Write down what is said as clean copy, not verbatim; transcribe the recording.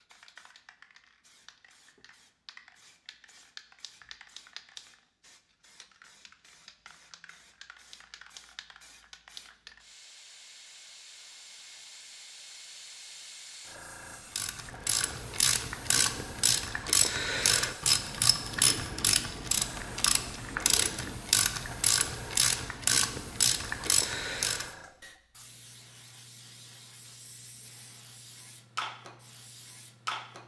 (no speech)